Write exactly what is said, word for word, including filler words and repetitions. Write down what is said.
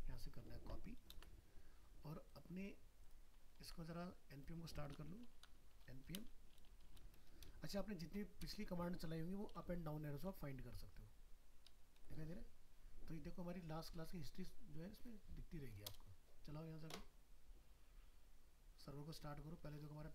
यहाँ से करना है कॉपी और अपने इसको ज़रा npm को स्टार्ट कर लो npm। अच्छा, आपने जितनी पिछली कमांड चलाई होंगी वो अप एंड डाउन एरोस आप फाइंड कर सकते हो, दिखाई दे रहा है। तो ये देखो हमारी लास्ट क्लास की हिस्ट्री जो है इसमें दिखती रहेगी आपको। चलाओ यहाँ से सर्वर को स्टार्ट करो। पहले देखो हमारा